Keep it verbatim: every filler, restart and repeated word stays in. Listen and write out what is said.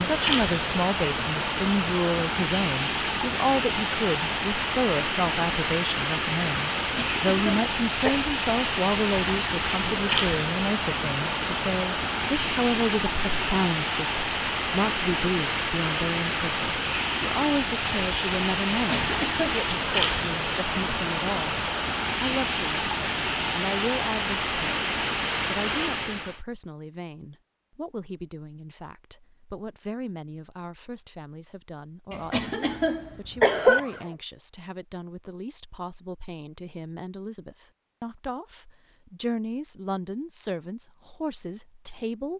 Such another small basin of clean gruel as his own was all that he could, with thorough self-approbation, recommend, though he might constrain himself, while the ladies were comfortably clearing the nicer things, to say, "This, however, was a profound secret, not to be breathed beyond their own circle. You always declare she will never know, which of course means just nothing at all. I love her, and I will add this point, but I do not think her personally vain. What will he be doing, in fact, but what very many of our first families have done or ought to do? But she was very anxious to have it done with the least possible pain to him and Elizabeth. Knocked off? Journeys, London, servants, horses, table?